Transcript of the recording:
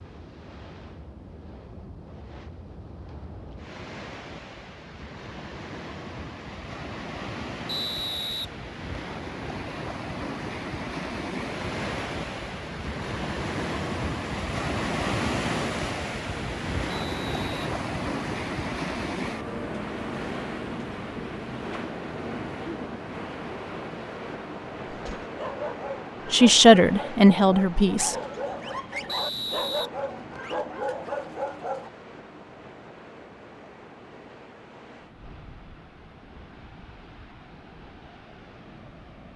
She shuddered and held her peace.